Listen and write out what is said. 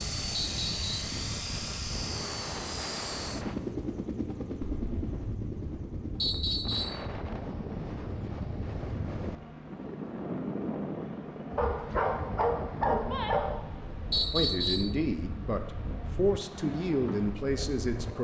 Disappointed indeed, but forced to yield in places its